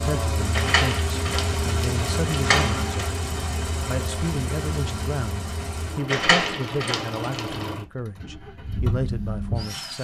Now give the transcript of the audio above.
predator in the trenches, and gained a sudden advantage of it. By disputing every inch of ground, he refreshed the vigor and alacrity of her courage, elated by former success.